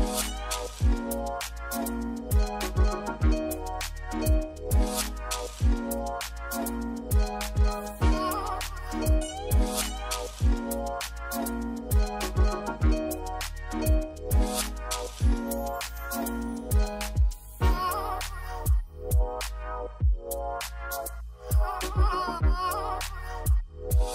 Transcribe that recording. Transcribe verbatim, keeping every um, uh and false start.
(no speech)